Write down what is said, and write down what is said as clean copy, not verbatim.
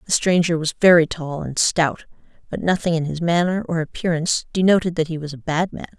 The stranger was very tall and stout, but nothing in his manner or appearance denoted that he was a bad man.